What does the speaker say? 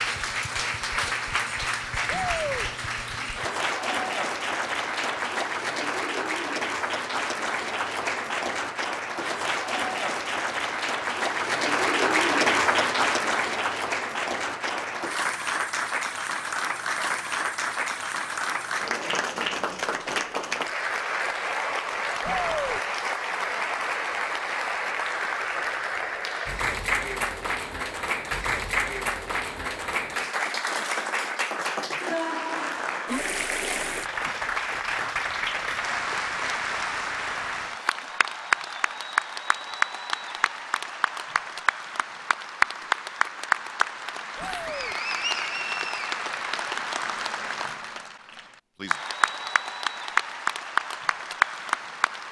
Please.